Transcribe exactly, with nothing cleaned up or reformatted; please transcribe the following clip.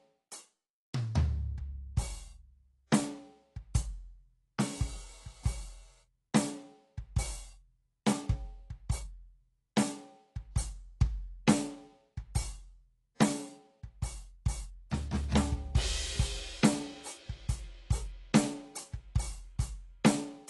(no speech)